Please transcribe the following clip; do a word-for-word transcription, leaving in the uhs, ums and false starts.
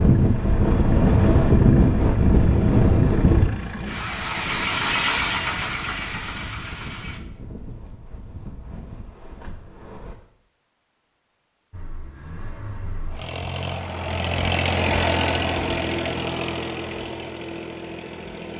(no speech)